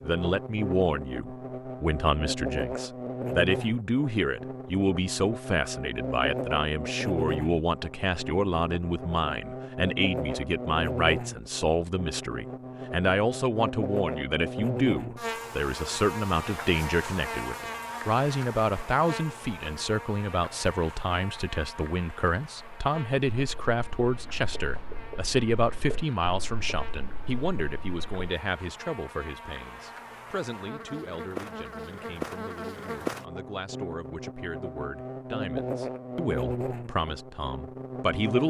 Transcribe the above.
"Then let me warn you," went on Mr. Jenks, "that if you do hear it, you will be so fascinated by it that I am sure you will want to cast your lot in with mine and aid me to get my rights and solve the mystery. And I also want to warn you that if you do, there is a certain amount of danger connected with it." Rising about 1,000 feet and circling about several times to test the wind currents, Tom headed his craft towards Chester, a city about 50 miles from Shopton. He wondered if he was going to have his trouble for his pains. Presently, 2 elderly gentlemen came from the little booth, on the glass door of which appeared the word "Diamonds." "I will," promised Tom, but he little